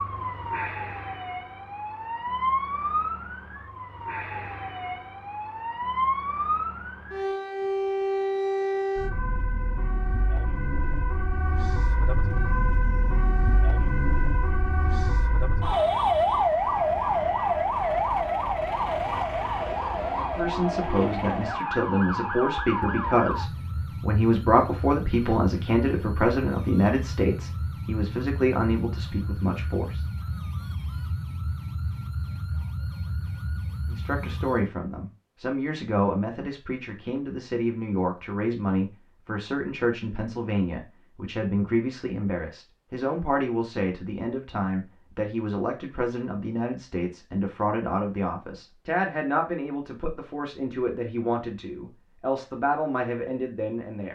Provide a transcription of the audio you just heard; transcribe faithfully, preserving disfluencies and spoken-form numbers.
Supposed that Mister Tilden was a poor speaker because, when he was brought before the people as a candidate for President of the United States, he was physically unable to speak with much force. Construct a story from them. Some years ago, a Methodist preacher came to the city of New York to raise money for a certain church in Pennsylvania, which had been grievously embarrassed. His own party will say to the end of time that he was elected President of the United States and defrauded out of the office. Tad had not been able to put the force into it that he wanted to, else the battle might have ended then and there.